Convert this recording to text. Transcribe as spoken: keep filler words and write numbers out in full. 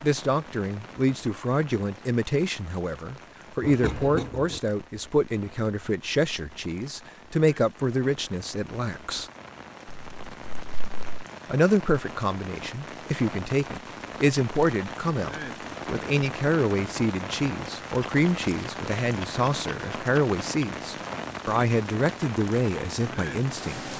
This doctoring leads to fraudulent imitation, however, for either port or stout is put into counterfeit Cheshire cheese to make up for the richness it lacks. Another perfect combination, if you can take it, is imported Kummel, with any caraway seeded cheese, or cream cheese with a handy saucer of caraway seeds, for I had directed the Ray as if by instinct.